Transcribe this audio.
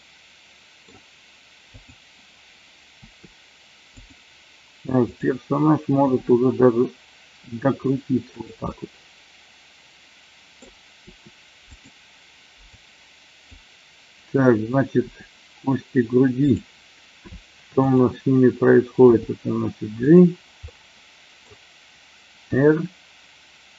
Персонаж может уже даже докрутиться вот так вот. Так, значит, кости груди. Что у нас с ними происходит? Это у нас G, R,